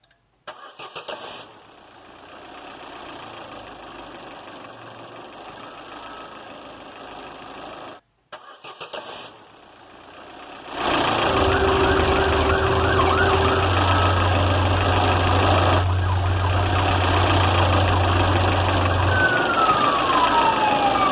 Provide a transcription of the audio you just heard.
(no speech)